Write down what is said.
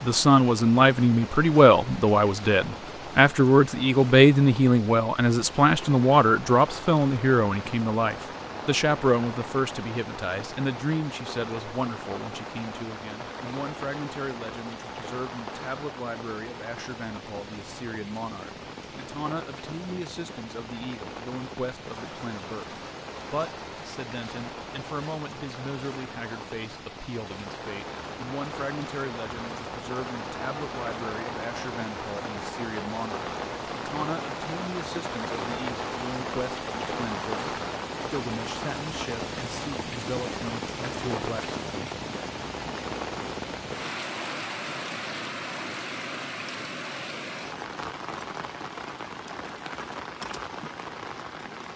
The sun was enlivening me pretty well, though I was dead. Afterwards, the eagle bathed in the healing well, and as it splashed in the water, drops fell on the hero and he came to life. The chaperone was the first to be hypnotized, and the dream, she said, was wonderful when she came to again. In one fragmentary legend which was preserved in the tablet library of Ashurbanipal, the Assyrian monarch, Etana obtained the assistance of the eagle to go in quest of the plan of birth. But, said Denton, and for a moment his miserably haggard face appealed against fate, in one fragmentary legend which was preserved in the tablet library of Ashurbanipal, the Assyrian monarch, Etana obtained the assistance of the eagle to go in quest of the plan of birth. Gilgamesh sat in the ship and sleep enveloped him into a black sleep.